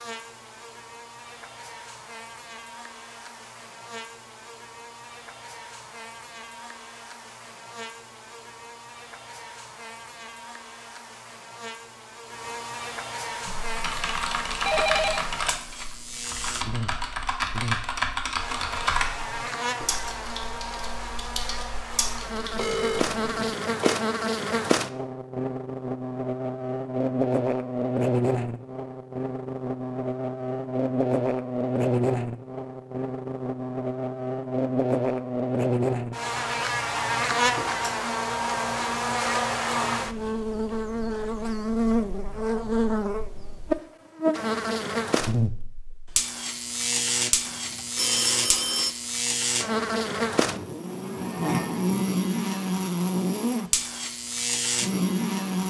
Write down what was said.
(no speech)